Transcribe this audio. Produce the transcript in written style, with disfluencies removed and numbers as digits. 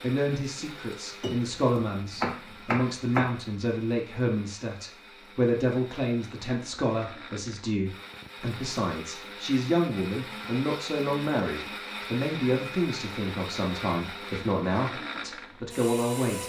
They learned his secrets in the Scholarmans, amongst the mountains over Lake Hermanstadt, where the devil claims the 10th scholar as his due. And besides, she is a young woman and not so long married. There may be other things to think of sometime, if not now. But go on our way